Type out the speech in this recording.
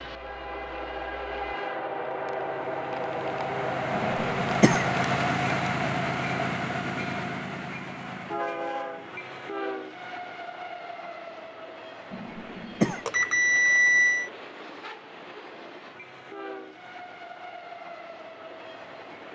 (no speech)